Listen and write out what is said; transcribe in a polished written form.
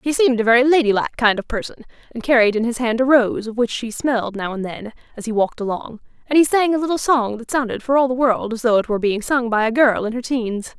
He seemed a very ladylike kind of person, and carried in his hand a rose of which she smelled now and then as he walked along, and he sang a little song that sounded for all the world as though it were being sung by a girl in her teens.